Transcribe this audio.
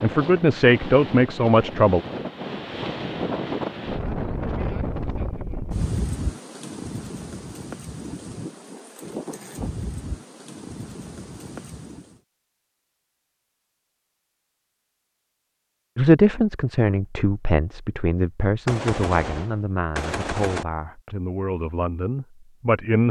And for goodness sake, don't make so much trouble. There was a difference concerning 2 pence between the persons with the wagon and the man at the coal bar. In the world of London, but in